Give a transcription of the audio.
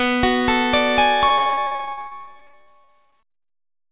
(no speech)